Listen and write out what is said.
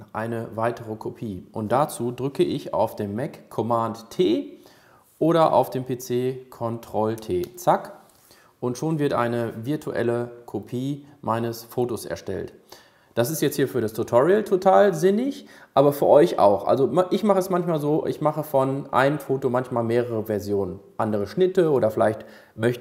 eine weitere Kopie. Und dazu drücke ich auf dem Mac Command-T oder auf dem PC Ctrl-T. Zack. Und schon wird eine virtuelle Kopie meines Fotos erstellt. Das ist jetzt hier für das Tutorial total sinnig, aber für euch auch. Also ich mache es manchmal so, ich mache von einem Foto manchmal mehrere Versionen. Andere Schnitte oder vielleicht möchte